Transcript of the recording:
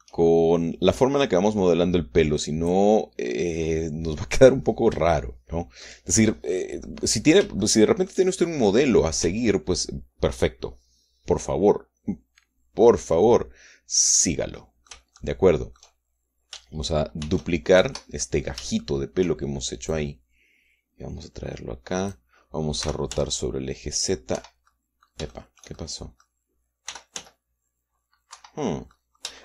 con la forma en la que vamos modelando el pelo, si no nos va a quedar un poco raro, ¿no? Es decir, si de repente tiene usted un modelo a seguir, pues perfecto. Por favor, sígalo. ¿De acuerdo? Vamos a duplicar este gajito de pelo que hemos hecho ahí. Y vamos a traerlo acá. Vamos a rotar sobre el eje Z. Epa, ¿qué pasó?